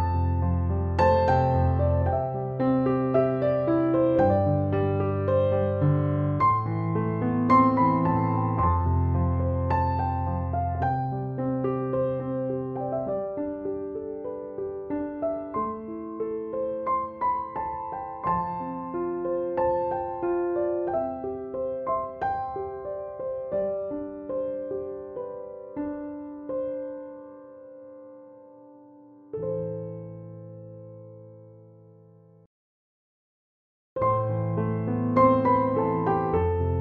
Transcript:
(no speech)